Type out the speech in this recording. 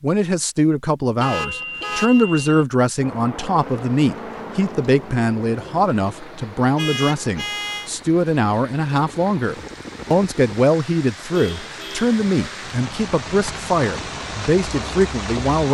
When it has stewed a couple of hours, turn the reserve dressing on top of the meat. Heat the bake pan lid hot enough to brown the dressing. Stew it 1.5 hours longer. Once get well heated through, turn the meat and keep a brisk fire. Baste it frequently while